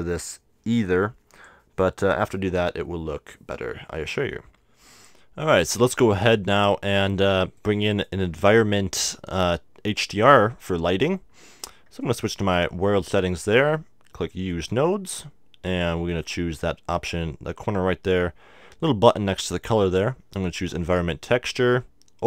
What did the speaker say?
this either, but after I do that, it will look better, I assure you. Alright, so let's go ahead now and bring in an environment HDR for lighting. So I'm going to switch to my world settings there, click use nodes, and we're going to choose that option, that corner right there, little button next to the color there. I'm going to choose environment texture,